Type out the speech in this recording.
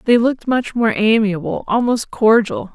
They looked much more amiable, almost cordial.